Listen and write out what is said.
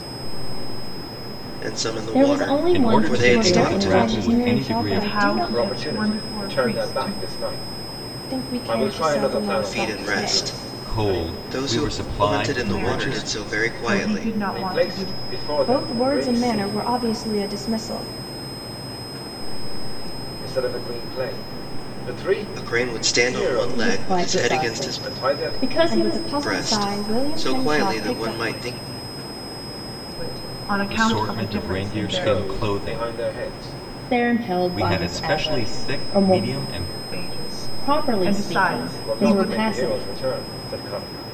and some in the water. Was only in order to interact with any degree of opportunity, turn their back this night. I will try another plan. Feed and rest. Cold. Those who were plummeted in the water did so very quietly. Both words and manner were obviously a dismissal. Instead of a green plane. The three? A crane would stand on one leg with his head against his because he was breast, so quietly that one might think. On account assortment of reindeer skin clothing. They're impelled we had especially thick, medium, and properly speaking, they were passive.